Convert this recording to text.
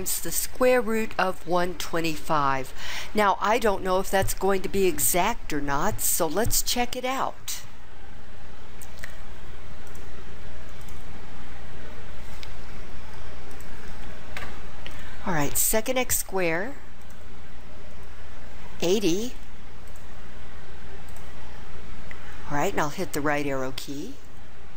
the square root of 125. Now I don't know if that's going to be exact or not, so let's check it out. Alright, second x squared, 80. Alright, and I'll hit the right arrow key.